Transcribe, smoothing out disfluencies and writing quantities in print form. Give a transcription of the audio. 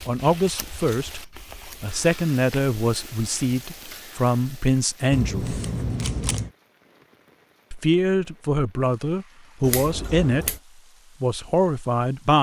On August 1st, a second letter was received from Prince Andrew. Feared for her brother, who was in it, was horrified by